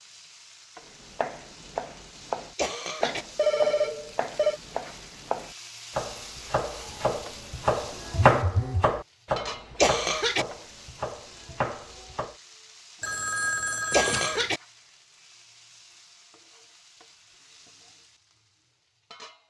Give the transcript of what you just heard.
(no speech)